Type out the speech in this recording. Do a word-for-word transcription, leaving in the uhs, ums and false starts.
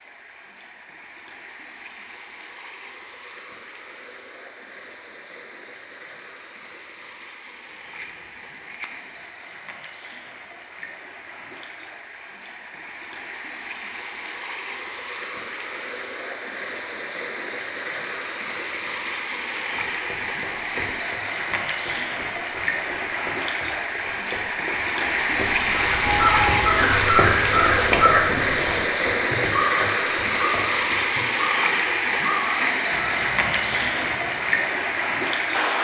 (no speech)